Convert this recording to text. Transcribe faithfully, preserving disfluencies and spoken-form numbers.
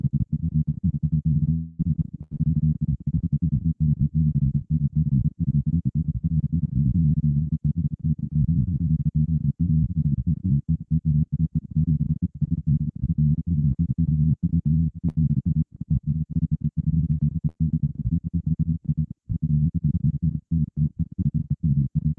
(no speech)